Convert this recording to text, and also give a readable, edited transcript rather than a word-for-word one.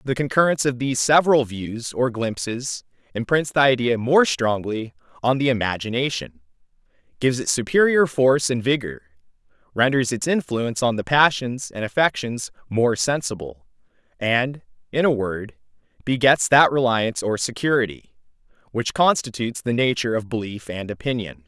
The concurrence of these several views or glimpses imprints the idea more strongly on the imagination, gives it superior force and vigor, renders its influence on the passions and affections more sensible, and, in a word, begets that reliance or security, which constitutes the nature of belief and opinion.